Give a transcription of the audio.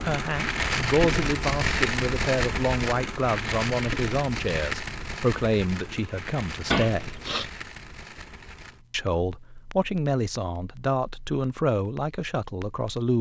gauzily basking with a pair of long white gloves on one of his armchairs, proclaimed that she had come to stay. Watching Melisande dart to and fro like a shuttle across a loom.